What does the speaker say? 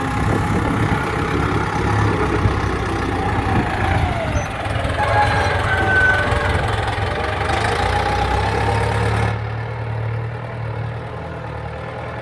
(no speech)